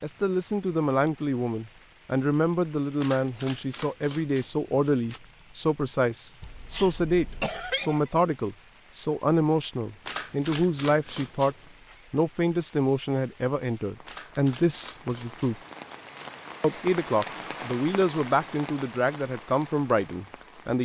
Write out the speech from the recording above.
Esther listened to the melancholy woman, and remembered the little man whom she saw every day so orderly, so precise, so sedate, so methodical, so unemotional, into whose life she thought no faintest emotion had ever entered. And this was the truth. About 8 o'clock, the wheelers were backed into the drag that had come from Brighton, and the